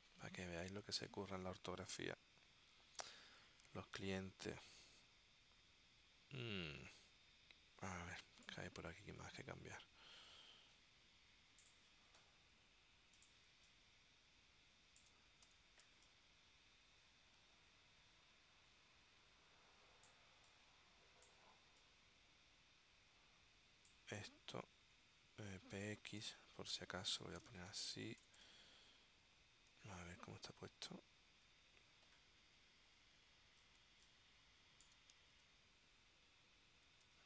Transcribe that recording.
para que veáis lo que se curra en la ortografía los clientes. A ver, ¿qué hay por aquí más que cambiar? Esto, px, por si acaso lo voy a poner así. A ver cómo está puesto.